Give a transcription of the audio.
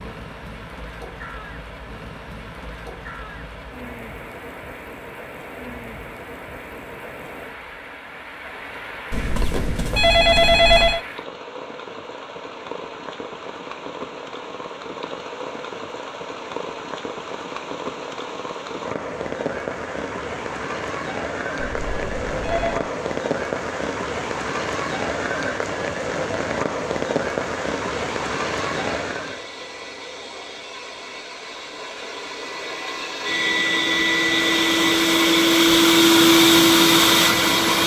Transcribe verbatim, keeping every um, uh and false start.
(no speech)